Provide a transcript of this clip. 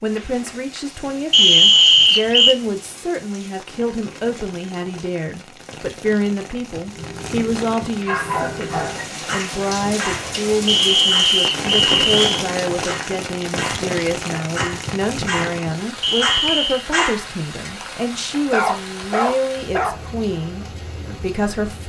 When the prince reached his 20th year, Garabin would certainly have killed him openly had he dared, but fearing the people, he resolved to use subterfuge and bribe the cruel magician to afflict poor Desire with a deadly and mysterious malady known to Mariana was part of her father's kingdom, and she was really its queen because her